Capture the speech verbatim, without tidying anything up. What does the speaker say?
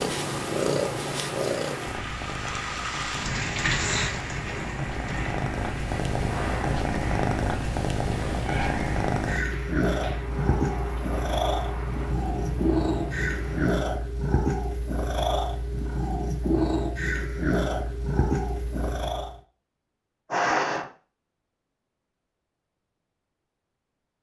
(no speech)